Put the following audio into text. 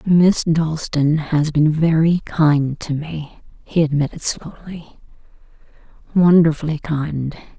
"Miss Dalston has been very kind to me," he admitted slowly. "Wonderfully kind,